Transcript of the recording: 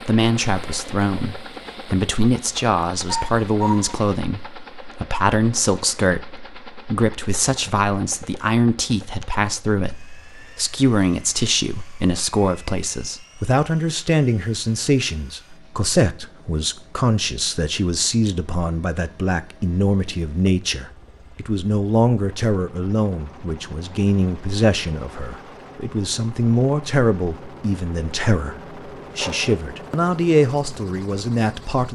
The man-trap was thrown, and between its jaws was part of a woman's clothing, a patterned silk skirt, gripped with such violence that the iron teeth had passed through it, skewering its tissue in a score of places. Without understanding her sensations, Cosette was conscious that she was seized upon by that black enormity of nature. It was no longer terror alone which was gaining possession of her. It was something more terrible even than terror. She shivered. Thénardier hostelry was in that part